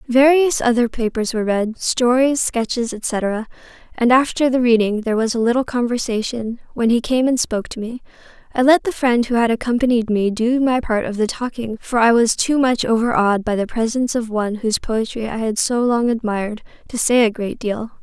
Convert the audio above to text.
Various other papers were read, stories, sketches, etc., and after the reading there was a little conversation, when he came and spoke to me. I let the friend who had accompanied me do my part of the talking, for I was too much overawed by the presence of one whose poetry I had so long admired to say a great deal.